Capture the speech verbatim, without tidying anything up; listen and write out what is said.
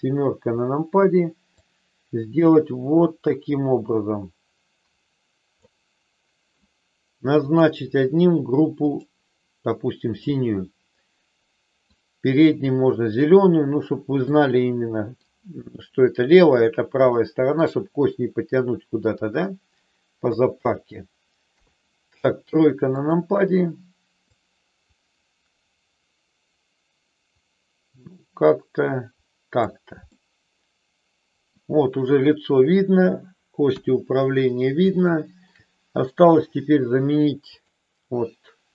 семерка на нампаде сделать вот таким образом. Назначить одним группу, допустим, синюю. Передней можно зеленую, ну, чтобы вы знали именно, что это левая, это правая сторона, чтобы кость не потянуть куда-то, да, по запарке. Так, тройка на нампаде. Как-то так-то. Вот уже лицо видно, кости управления видно. Осталось теперь заменить вот